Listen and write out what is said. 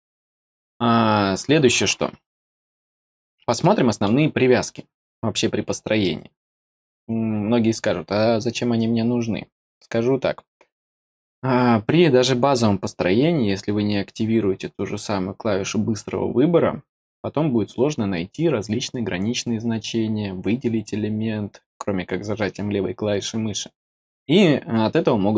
Следующее что? Посмотрим основные привязки вообще при построении. Многие скажут, а зачем они мне нужны? Скажу так. При даже базовом построении, если вы не активируете ту же самую клавишу быстрого выбора, потом будет сложно найти различные граничные значения, выделить элемент, кроме как зажатием левой клавиши мыши. И от этого могут